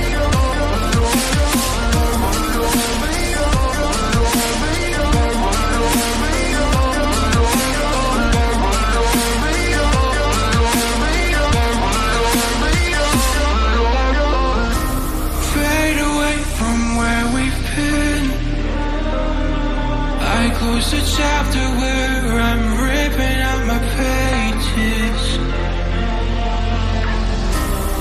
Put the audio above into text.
Close the chapter where I'm ripping out my pages.